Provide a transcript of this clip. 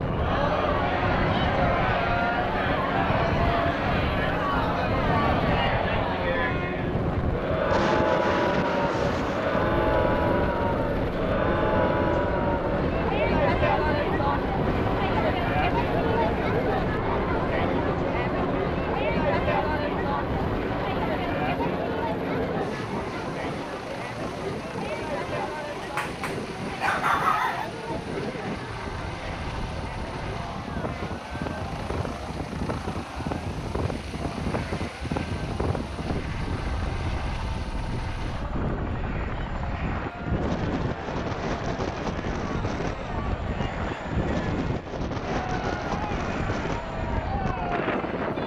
(no speech)